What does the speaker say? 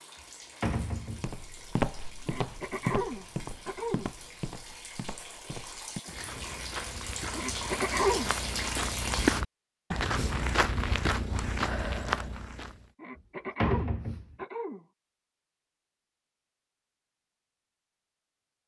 (no speech)